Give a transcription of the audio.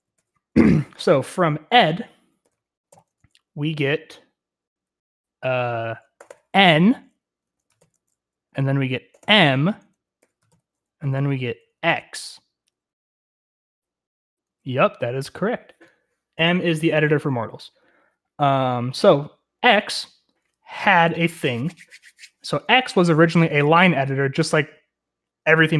So from Ed, we get N, and then we get M, and then we get X. Yep, that is correct. M is the editor for mortals. So X had a thing. So X was originally a line editor, just like everything